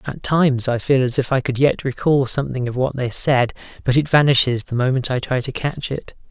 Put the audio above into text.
At times I feel as if I could yet recall something of what they said, but it vanishes the moment I try to catch it.